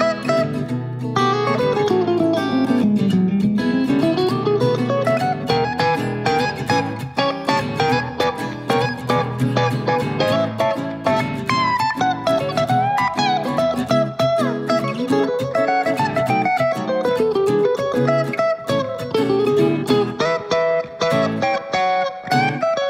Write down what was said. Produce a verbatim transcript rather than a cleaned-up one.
(no speech)